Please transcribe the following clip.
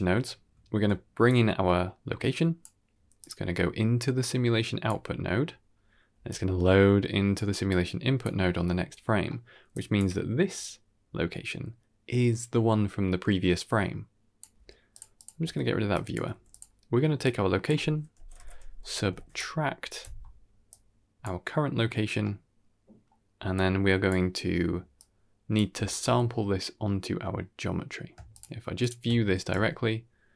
nodes, we're going to bring in our location. It's going to go into the simulation output node. And it's going to load into the simulation input node on the next frame, which means that this location is the one from the previous frame. I'm just going to get rid of that viewer. We're going to take our location, subtract our current location, and then we are going to need to sample this onto our geometry. If I just view this directly,